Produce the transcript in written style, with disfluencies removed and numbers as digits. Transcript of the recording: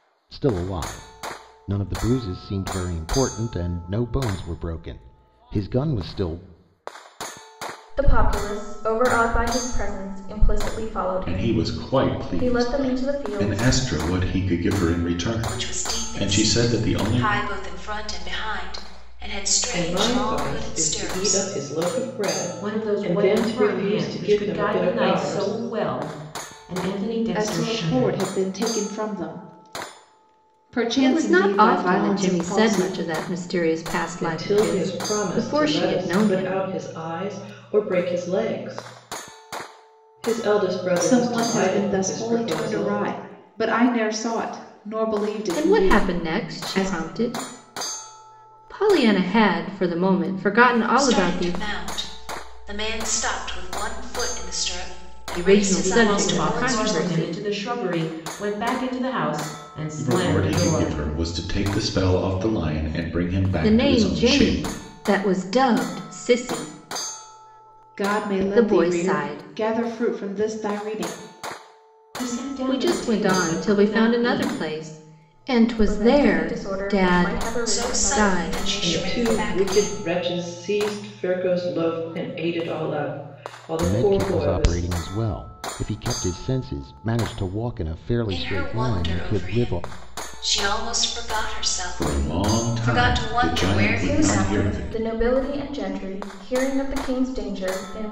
Still alive. None of the bruises seemed very important, and no bones were broken. His gun was still... The populace, overawed by his presence, implicitly followed him. And he was quite pleased. He led them into the fields and asked her what he could give her in return. Which was deep and she said that the only... high both in front and behind, and had strange, long hooded stirrups. To eat up his loaf of bread, one of those white hands to give them a bit of night so well, and Anthony Dexter sword had been taken from them. Perchance it was not odd that Jimmy said much of that mysterious past life of his before she had known him. Out his eyes or break his legs. His eldest brother someone has been thus wholly turned awry, but I ne'er saw it, nor believed it. And what happened next? She prompted. Pollyanna had, for the moment, forgotten all about the mount. The man stopped with one foot in the stirrup. The original subject of controversy into the shrubbery, went back into the house, and slammed the door. The reward he could give her was to take the spell off the lion and bring him back to his own shape. That was dubbed Sissy. God may let the boy sighed. Gather fruit from this thy reading. We just went on till we found another place, and 'twas there Dad died. The two wicked wretches seized Ferko's loaf and ate it all up. The medkit was operating as well. If he kept his senses, managed to walk in a fairly straight line, he could live on. She almost forgot herself. For a long time, forgot to wonder where he was. The nobility and gentry, hearing of the king's danger,